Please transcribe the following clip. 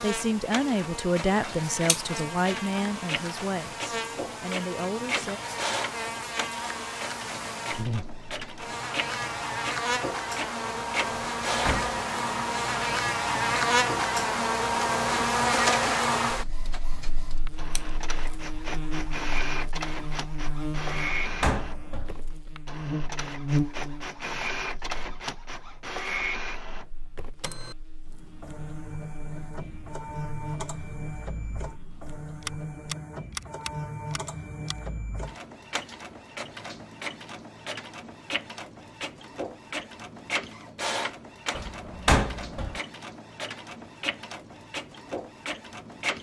They seemed unable to adapt themselves to the white man and his ways, and in the older